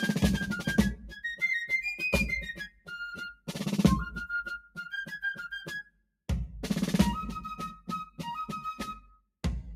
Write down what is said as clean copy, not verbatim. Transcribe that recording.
(no speech)